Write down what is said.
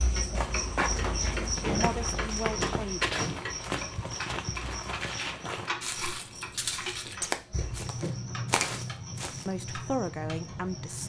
Modest and well behaved. Most thoroughgoing and decisive.